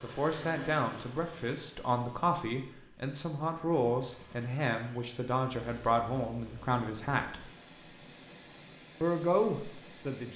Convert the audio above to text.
The four sat down to breakfast on the coffee and some hot rolls and ham which the Dodger had brought home in the crown of his hat. "For a go," said the